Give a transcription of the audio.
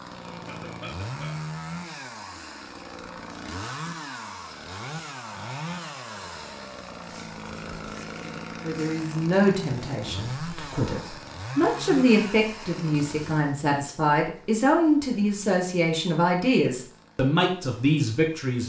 Where there is no temptation to quit it. Much of the effect of music, I am satisfied, is owing to the association of ideas. The might of these victories